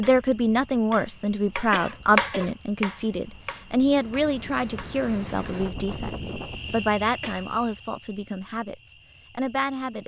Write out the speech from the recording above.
There could be nothing worse than to be proud, obstinate, and conceited, and he had really tried to cure himself of these defects. But by that time all his faults had become habits, and a bad habit